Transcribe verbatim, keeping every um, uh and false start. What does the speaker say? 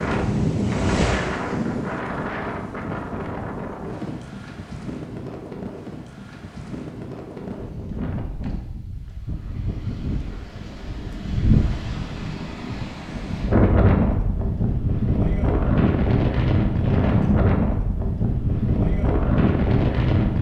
(no speech)